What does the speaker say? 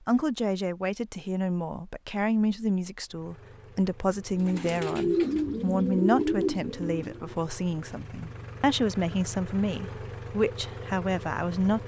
Uncle JJ waited to hear no more, but carrying me to the music stool and depositing me thereon, warned me not to attempt to leave it before singing something. Asher was making some for me, which, however, I was not